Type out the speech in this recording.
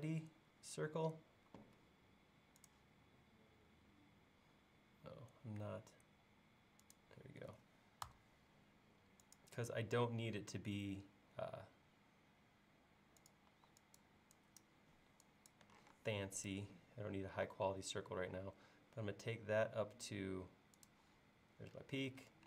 circle. Oh, I'm not. There we go. Because I don't need it to be fancy. I don't need a high quality circle right now. But I'm going to take that up to, there's my peak,